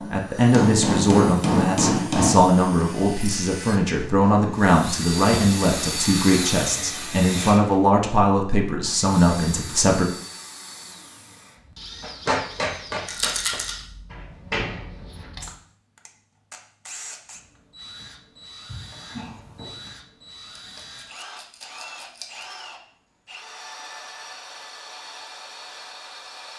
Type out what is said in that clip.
At the end of this resort of glass, I saw a number of old pieces of furniture thrown on the ground to the right and left of two great chests, and in front of a large pile of papers sewn up into separate.